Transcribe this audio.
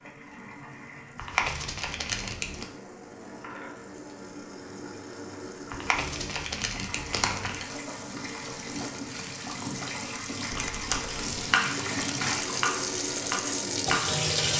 (no speech)